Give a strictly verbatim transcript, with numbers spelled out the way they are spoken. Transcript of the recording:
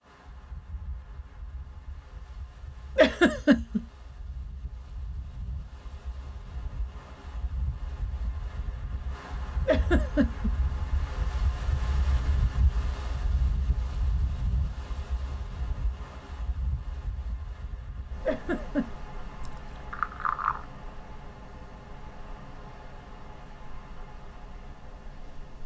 (no speech)